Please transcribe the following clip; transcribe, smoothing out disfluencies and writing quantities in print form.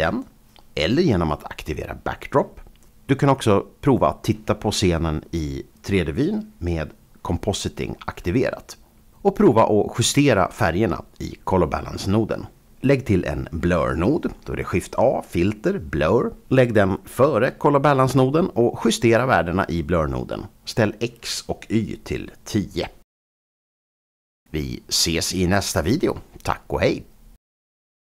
den eller genom att aktivera backdrop. Du kan också prova att titta på scenen i 3D-vyn med compositing aktiverat. Och prova att justera färgerna i Color Balance-noden. Lägg till en Blur-nod, då är det Shift A, filter, Blur. Lägg den före Color Balance-noden och justera värdena i Blur-noden. Ställ X och Y till 10. Vi ses i nästa video. Tack och hej!